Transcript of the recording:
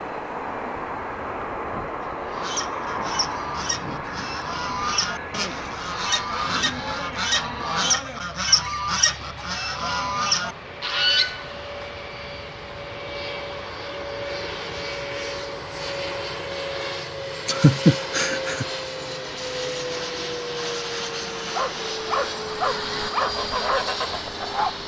(no speech)